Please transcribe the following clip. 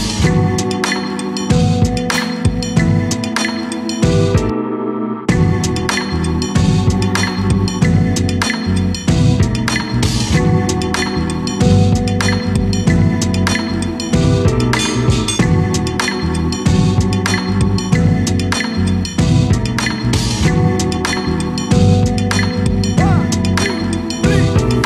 (no speech)